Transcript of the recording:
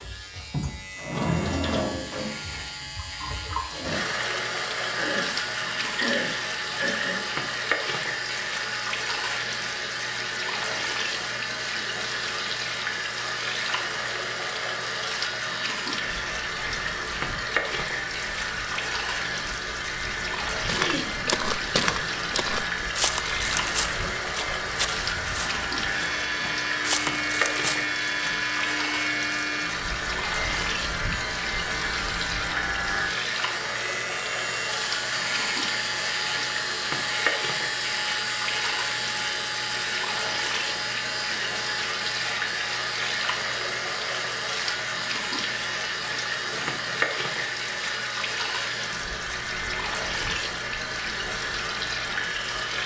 (no speech)